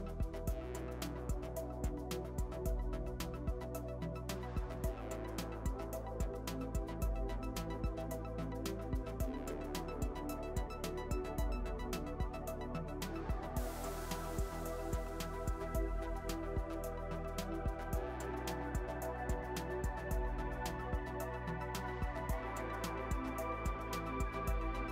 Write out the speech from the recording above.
(no speech)